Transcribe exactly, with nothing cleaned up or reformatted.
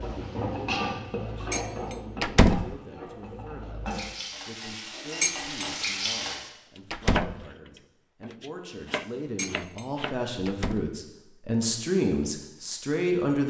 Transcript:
Wood that is unheard of, which is forty feet in length, and flower gardens, and orchards laden with all fashion of fruits, and streams strayed under